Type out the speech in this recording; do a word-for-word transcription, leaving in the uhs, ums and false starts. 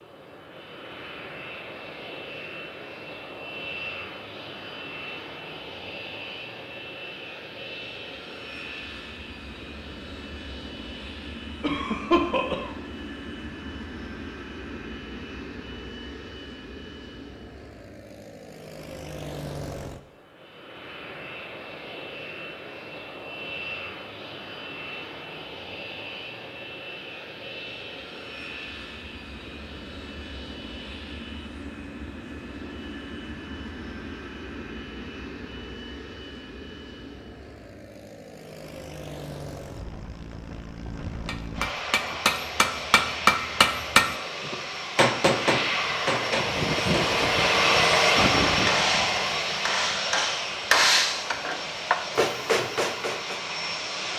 (no speech)